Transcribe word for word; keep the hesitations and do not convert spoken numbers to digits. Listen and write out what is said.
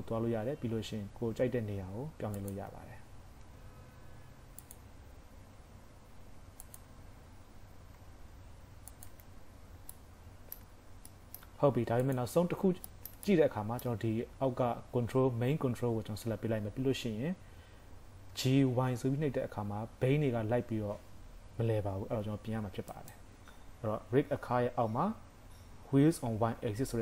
သွားလို့ရတယ်ပြီးလို့ရှိရင်ကိုကြိုက်တဲ့နေရာကိုပြောင်းလဲလို့ရပါတယ်ဟုတ်ပြီဒါပေမဲ့နောက်ဆုံးတစ်ခုကြည့်တဲ့အခါမှာကျွန်တော်ဒီအောက်က control main control ကိုကျွန်တော် select ပေးလိုက်မယ်ပြီးလို့ရှိရင် G Y ဆိုပြီးနှိပ်တဲ့အခါမှာ bane တွေကလိုက်ပြီးတော့မလဲပါဘူးအဲ့တော့ကျွန်တော်ပြင်ရမှာဖြစ်ပါတယ်အဲ့တော့ rig အခါရဲ့အောက်မှာwheels on y axis